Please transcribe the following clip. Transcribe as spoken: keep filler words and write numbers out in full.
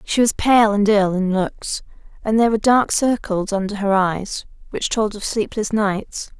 She was pale and ill in looks, and there were dark circles under her eyes, which told of sleepless nights.